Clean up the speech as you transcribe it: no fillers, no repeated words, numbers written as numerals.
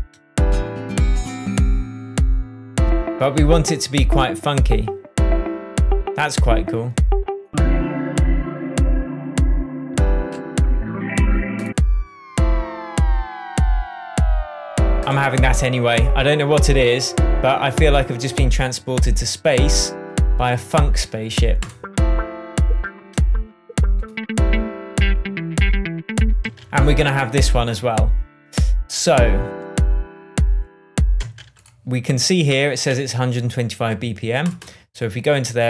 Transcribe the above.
But we want it to be quite funky. That's quite cool. I'm having that anyway. I don't know what it is, but I feel like I've just been transported to space by a funk spaceship. And we're gonna have this one as well. So, we can see here, it says it's 125 BPM. So if we go into there,